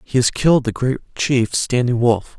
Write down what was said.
He has killed the great chief Standing Wolf.